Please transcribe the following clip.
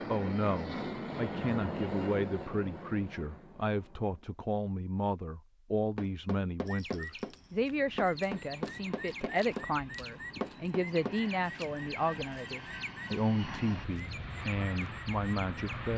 Oh no, I cannot give away the pretty creature I have taught to call me mother all these many winters. Xavier Scharwenka has seen fit to edit Klindworth and gives a D natural in the algorithm. My own teepee and my magic bed.